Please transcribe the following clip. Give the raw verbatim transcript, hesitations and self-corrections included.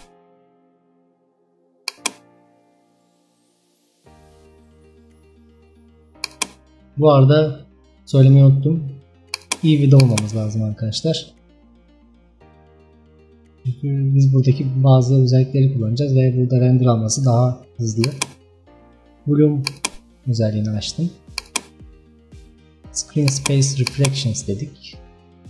Bu arada söylemeyi unuttum. Eevee'de olmamız lazım arkadaşlar. Çünkü biz buradaki bazı özellikleri kullanacağız ve burada render alması daha hızlı. Bloom özelliğini açtım. Screen Space Reflections dedik.